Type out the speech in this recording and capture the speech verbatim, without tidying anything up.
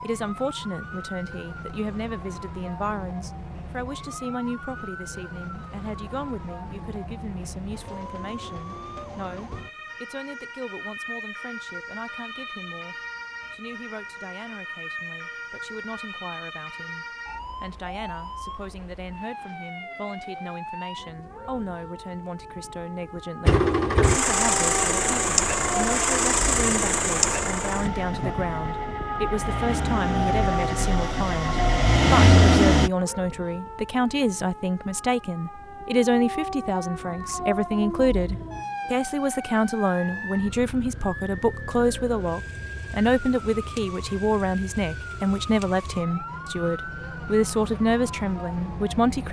"It is unfortunate," returned he, "that you have never visited the environs, for I wish to see my new property this evening, and had you gone with me, you could have given me some useful information." "No, it's only that Gilbert wants more than friendship, and I can't give him more." She knew he wrote to Diana occasionally, but she would not inquire about him. And Diana, supposing that Anne heard from him, volunteered no information. "Oh no," returned Monte Cristo negligently. "Since I have this, Honotia left the room backwards and bowing down to the ground. It was the first time he had ever met a similar client. "But," observed the honest notary, "the Count is, I think, mistaken. It is only fifty thousand francs, everything included." Scarcely was the Count alone when he drew from his pocket a book closed with a lock, and opened it with a key which he wore round his neck, and which never left him. Steward, with a sort of nervous trembling, which Monte